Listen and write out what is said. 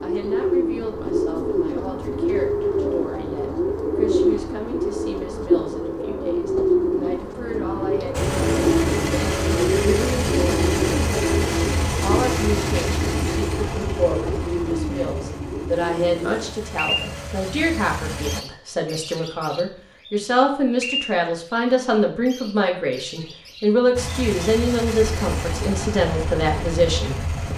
I had not revealed myself in my altered character to Dora yet, because she was coming to see Miss Mills in a few days, and I deferred all I had to do. All our communications were secretly forwarded to Miss Mills, that I had much to tell her. "My dear Copperfield," said Mr. Micawber, "yourself and Mr. Traddles find us on the brink of migration, and will excuse any little discomforts incidental to that position.